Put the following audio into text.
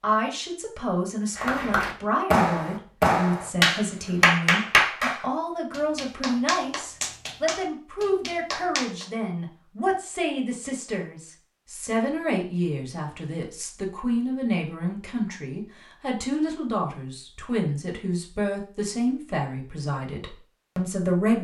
I should suppose in a school like Briarwood, Ruth said hesitatingly, that all the girls are pretty nice. Let them prove their courage, then. What say the sisters? 7 or 8 years after this, the queen of a neighbouring country had 2 little daughters, twins, at whose birth the same fairy presided. Of the red